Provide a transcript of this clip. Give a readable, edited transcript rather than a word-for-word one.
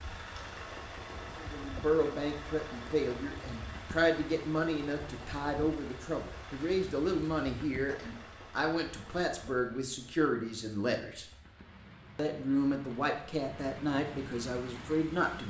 The borough bank threatened failure and tried to get money enough to tide over the trouble. We raised a little money here, and I went to Plattsburgh with securities and letters. That room at the White Cat that night because I was afraid not to